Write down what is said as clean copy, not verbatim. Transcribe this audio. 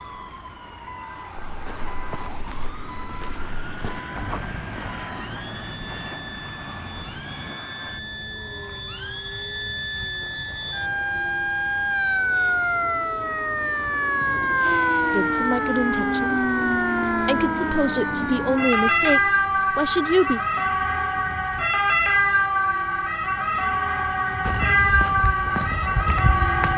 Hints of my good intentions. I could suppose it to be only a mistake. Why should you be?